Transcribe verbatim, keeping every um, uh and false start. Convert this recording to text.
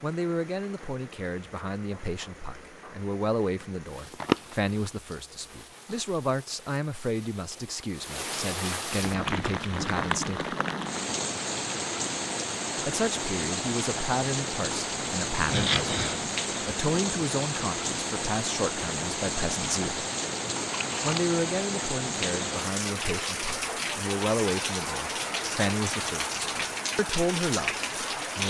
When they were again in the pony carriage behind the impatient Puck, and were well away from the door, Fanny was the first to speak. "Miss Robarts, I am afraid you must excuse me," said he, getting up and taking his hat and stick. At such periods he was a patterned parson and a patterned husband, atoning to his own conscience for past shortcomings by present zeal. When they were again in the pony carriage behind the impatient Puck, and were well away from the door, Fanny was the first to speak. She told her love, and